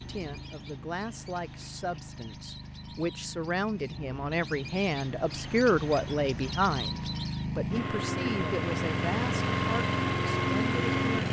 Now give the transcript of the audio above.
tint of the glass-like substance which surrounded him on every hand obscured what lay behind, but he perceived it was a vast apartment, splendid